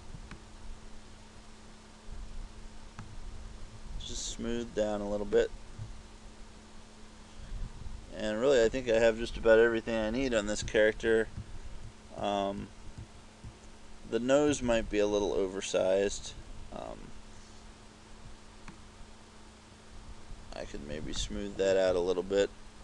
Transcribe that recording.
Just smooth down a little bit. And really I think I have just about everything I need on this character. The nose might be a little oversized. I could maybe smooth that out a little bit.